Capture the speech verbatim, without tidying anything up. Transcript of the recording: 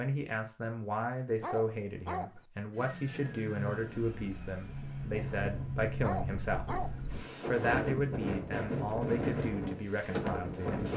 When he asked them why they so hated him, and what he should do in order to appease them, they said, by killing himself, for that it would be then all they could do to be reconciled to him.